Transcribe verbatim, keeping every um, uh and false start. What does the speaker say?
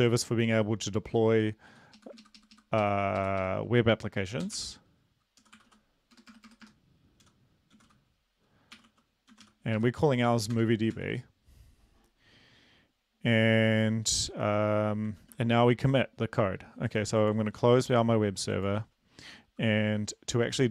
service for being able to deploy uh, web applications. And we're calling ours MovieDB. And um, and now we commit the code. Okay, so I'm going to close down my web server, and to actually